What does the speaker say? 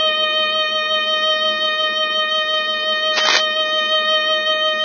(no speech)